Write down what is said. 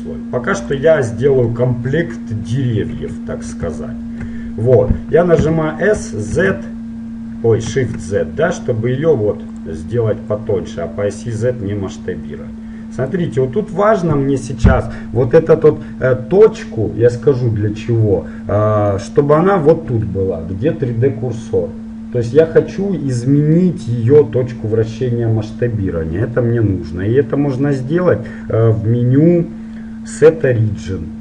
Пока что я сделаю комплект деревьев, так сказать. Вот. Я нажимаю Shift-Z, да, чтобы ее вот сделать потоньше, а по оси Z не масштабировать. Смотрите, вот тут важно мне сейчас вот эту точку, я скажу для чего, чтобы она вот тут была, где 3D курсор. То есть я хочу изменить ее точку вращения масштабирования. Это мне нужно. И это можно сделать в меню Set Origin.